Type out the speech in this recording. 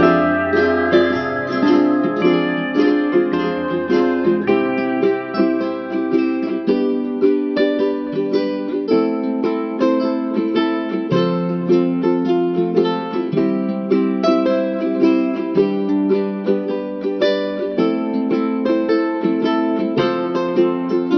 (no speech)